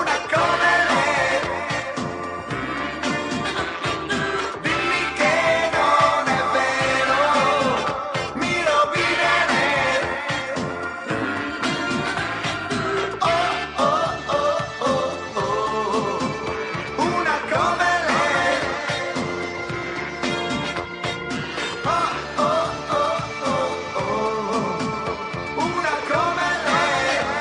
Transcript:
(no speech)